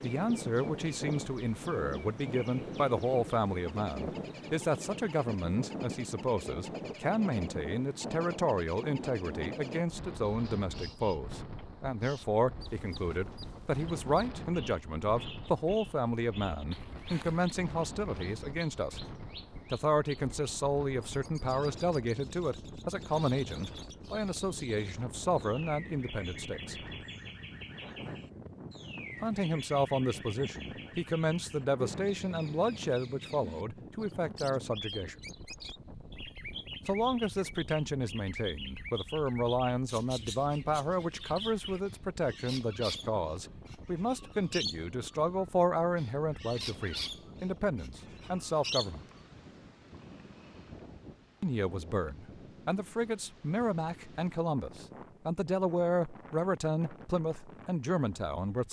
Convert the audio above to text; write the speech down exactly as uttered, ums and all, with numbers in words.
The answer, which he seems to infer would be given by the whole family of man, is that such a government, as he supposes, can maintain its territorial integrity against its own domestic foes. And therefore, he concluded that he was right in the judgment of the whole family of man in commencing hostilities against us. Authority consists solely of certain powers delegated to it as a common agent by an association of sovereign and independent states. Planting himself on this position, he commenced the devastation and bloodshed which followed to effect our subjugation. So long as this pretension is maintained, with a firm reliance on that divine power which covers with its protection the just cause, we must continue to struggle for our inherent right to freedom, independence, and self-government. Virginia was burned, and the frigates Merrimac and Columbus, and the Delaware, Raritan, Plymouth, and Germantown were